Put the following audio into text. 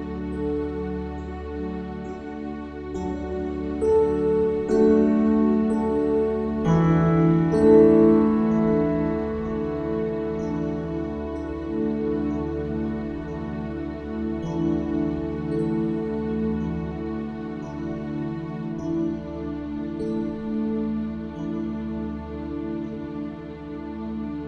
(no speech)